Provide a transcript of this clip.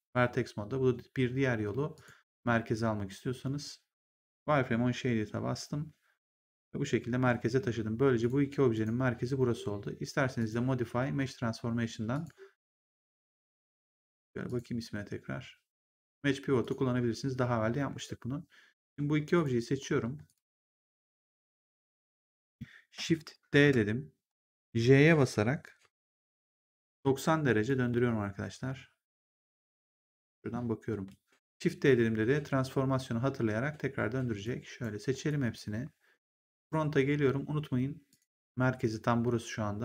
Vertex modda. Bu da bir diğer yolu merkeze almak istiyorsanız Wireframe on Shaded'e bastım. Ve bu şekilde merkeze taşıdım. Böylece bu iki objenin merkezi burası oldu. İsterseniz de Modify Mesh Transformation'dan şöyle bakayım ismine tekrar. Match Pivot'u kullanabilirsiniz. Daha evvel de yapmıştık bunu. Şimdi bu iki objeyi seçiyorum. Shift D dedim. J'ye basarak 90 derece döndürüyorum arkadaşlar. Şuradan bakıyorum. Shift D dedim de transformasyonu hatırlayarak tekrar döndürecek. Şöyle seçelim hepsini. Front'a geliyorum. Unutmayın. Merkezi tam burası şu anda.